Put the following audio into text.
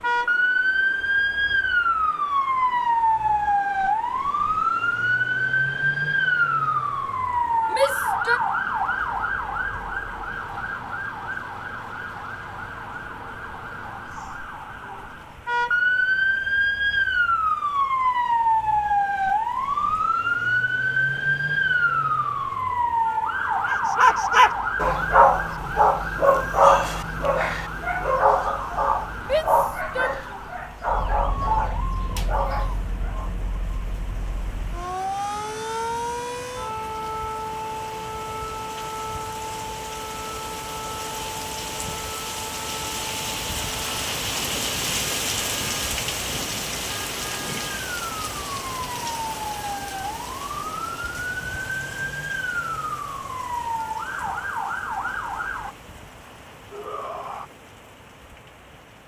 (no speech)